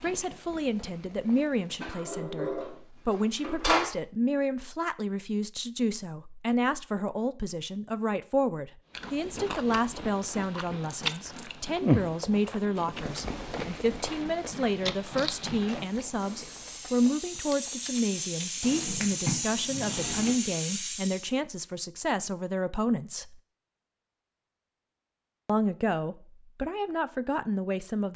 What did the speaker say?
Grace had fully intended that Miriam should play center, but when she proposed it, Miriam flatly refused to do so and asked for her old position of right forward. The instant the last bell sounded on lessons, 10 girls made for their lockers, and 15 minutes later the first tee and the subs were moving towards the gymnasium, deep in the discussion of the coming game and their chances for success over their opponents. Long ago, but I have not forgotten the way some of